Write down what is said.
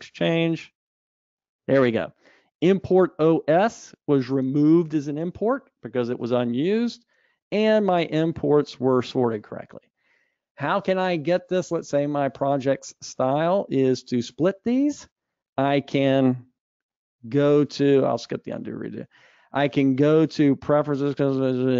exchange. There we go. Import OS was removed as an import because it was unused, and my imports were sorted correctly. How can I get this? Let's say my project's style is to split these. I can go to, I'll skip the undo redo. I can go to preferences because